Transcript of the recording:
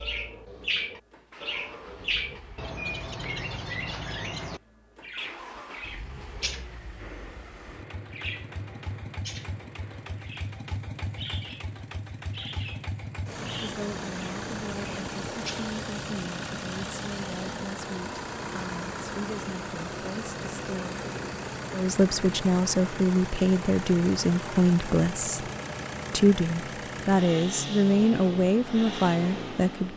Though a lot of love and affection go from me, it leads to a life and sweet, sweet as nectar, thrice distilled. Those lips which now so freely paid their dues and coined bliss. To do, that is, remain away from a fire that could